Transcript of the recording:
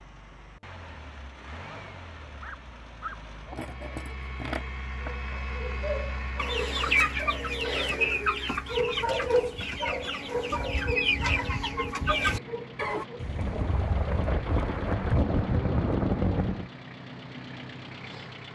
(no speech)